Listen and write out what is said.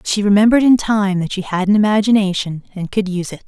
She remembered in time that she had an imagination and could use it.